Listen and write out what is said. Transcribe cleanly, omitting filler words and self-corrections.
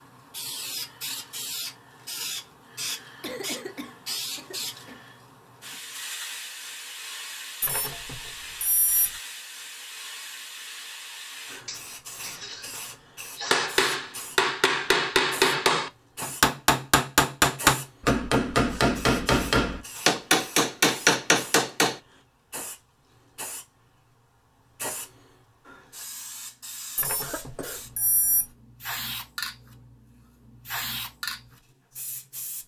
(no speech)